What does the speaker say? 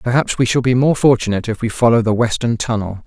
Perhaps we shall be more fortunate if we follow the western tunnel.